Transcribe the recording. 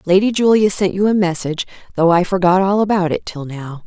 Lady Julia sent you a message, though I forgot all about it till now.